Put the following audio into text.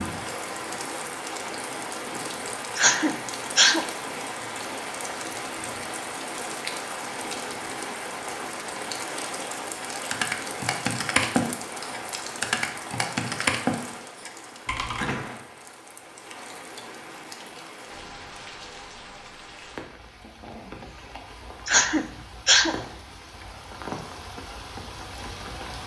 (no speech)